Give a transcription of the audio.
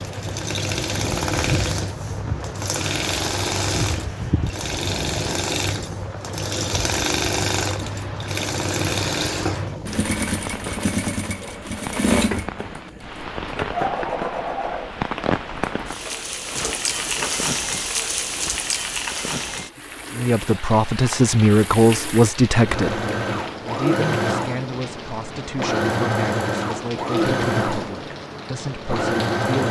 Of the prophetess's miracles was detected. Even her scandalous prostitution of her marriage was likely to the public. Doesn't person feel